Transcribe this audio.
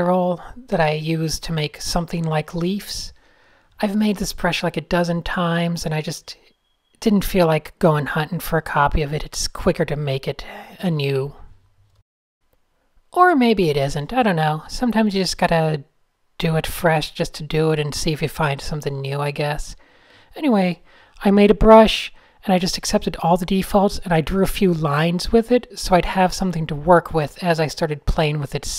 roll that I use to make something like leaves. I've made this brush like a dozen times, and I just didn't feel like going hunting for a copy of it. It's quicker to make it anew. Or maybe it isn't. I don't know. Sometimes you just gotta do it fresh just to do it and see if you find something new, I guess. Anyway, I made a brush and I just accepted all the defaults and I drew a few lines with it so I'd have something to work with as I started playing with it